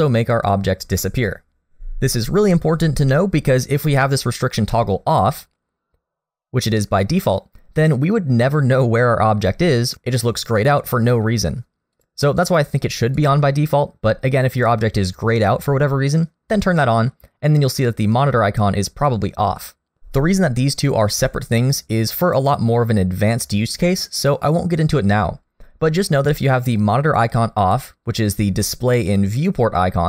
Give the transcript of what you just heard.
also make our object disappear. This is really important to know because if we have this restriction toggle off, which it is by default, then we would never know where our object is. It just looks grayed out for no reason. So that's why I think it should be on by default. But again, if your object is grayed out for whatever reason, then turn that on, and then you'll see that the monitor icon is probably off. The reason that these two are separate things is for a lot more of an advanced use case, so I won't get into it now. But just know that if you have the monitor icon off, which is the display in viewport icon,